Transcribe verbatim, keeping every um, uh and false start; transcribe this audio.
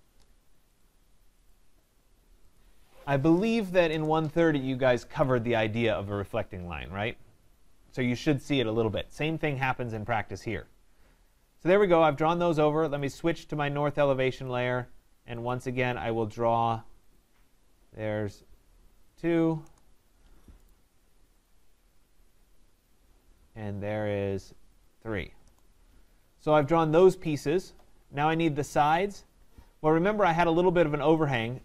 I believe that in one thirty you guys covered the idea of a reflecting line, right? So you should see it a little bit. Same thing happens in practice here. So there we go. I've drawn those over. Let me switch to my north elevation layer. And once again, I will draw. There's two. And there is three. So I've drawn those pieces. Now I need the sides. Well, remember I had a little bit of an overhang.